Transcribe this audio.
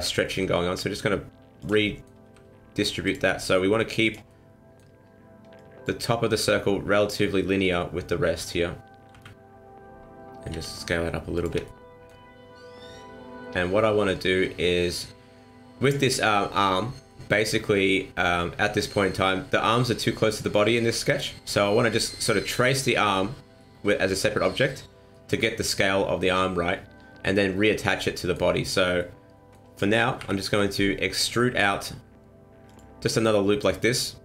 stretching going on, so we're just going to redistribute that. So we want to keep the top of the circle relatively linear with the rest here. And just scale it up a little bit. And what I want to do is, with this arm, basically at this point in time, the arms are too close to the body in this sketch. So I want to just sort of trace the arm as a separate object to get the scale of the arm right, and then reattach it to the body. So for now, I'm just going to extrude out just another loop like this,